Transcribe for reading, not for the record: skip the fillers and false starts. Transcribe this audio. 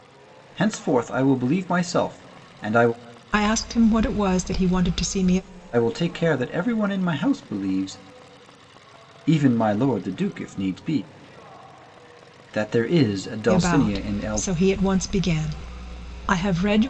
Henceforth I will believe myself, and I asked him what it was that he wanted to see me. I will take care that everyone in my house believes, even my lord the Duke if needs be, that there is a Dulcinea in El... So he at once began. I have read